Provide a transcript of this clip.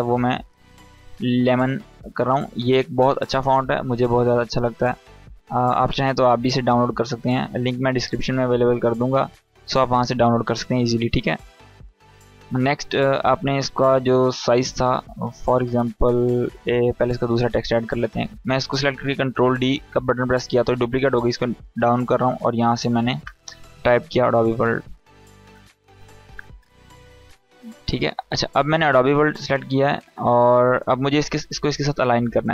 वो मैं लेमन कर रहा हूँ। ये एक बहुत अच्छा फॉन्ट है, मुझे बहुत ज़्यादा अच्छा लगता है। आप चाहें तो आप भी इसे डाउनलोड कर सकते हैं, लिंक मैं डिस्क्रिप्शन में अवेलेबल कर दूंगा, सो आप वहाँ से डाउनलोड कर सकते हैं इजीली, ठीक है। नेक्स्ट आपने इसका जो साइज़ था, फॉर एग्जांपल पहले इसका दूसरा टेक्स्ट ऐड कर लेते हैं। मैं इसको सिलेक्ट करके कंट्रोल डी का बटन प्रेस किया तो डुप्लीकेट हो गई, इसको डाउन कर रहा हूँ और यहाँ से मैंने टाइप किया अडोबी वर्ल्ड, ठीक है। अच्छा, अब मैंने अडोबी वर्ल्ड सेलेक्ट किया है और अब मुझे इसको इसके साथ अलाइन करना है।